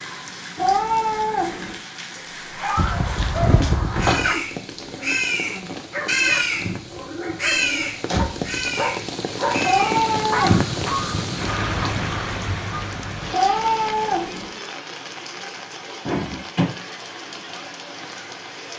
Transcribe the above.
(no speech)